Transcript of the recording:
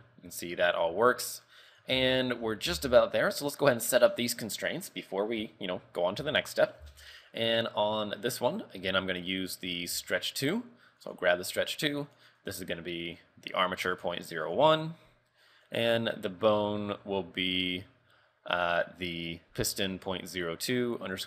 You can see that all works. And we're just about there, so let's go ahead and set up these constraints before we, go on to the next step. And on this one, again, I'm going to use the stretch 2. So I'll grab the stretch 2. This is going to be the armature 0.01, and the bone will be the piston 0.02